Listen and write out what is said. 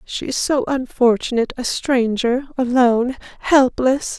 She's so unfortunate, a stranger, alone, helpless.